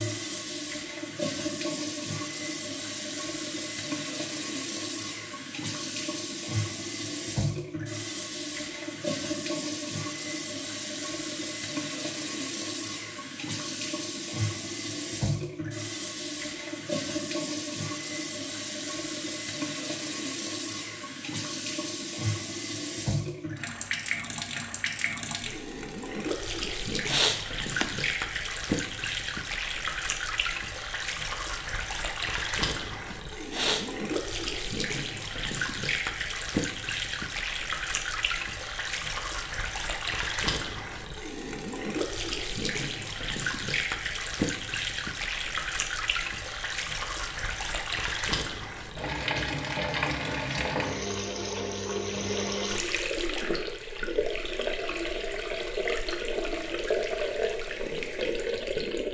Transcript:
(no speech)